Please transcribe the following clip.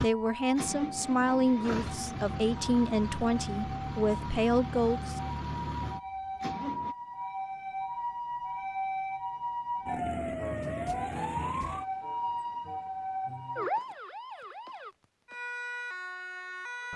They were handsome, smiling youths of 18 and 20, with pale goats.